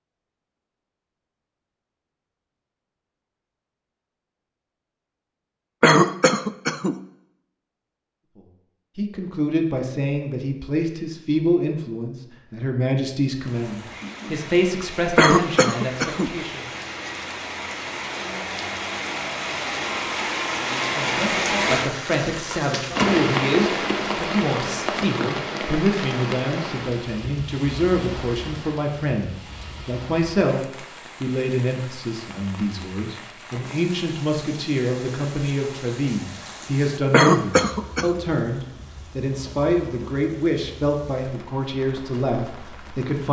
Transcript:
He concluded by saying that he placed his feeble influence at Her Majesty's command. His face expressed attention and expectation. Like the frantic savage fool he is, but he won't steal. Permit me, madame, said D'Artagnan, to reserve a portion for my friend. Like myself, he laid an emphasis on these words, an ancient musketeer of the company of Tréville, he has done wonders. Well turned, that in spite of the great wish felt by the courtiers to laugh, they could